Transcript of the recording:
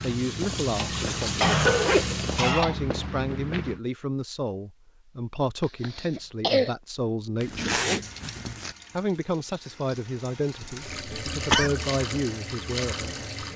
They use little art to accomplish. Their writing sprang immediately from the soul and partook intensely of that soul's nature. Having become satisfied of his identity, he took a bird's eye view of his whereabouts.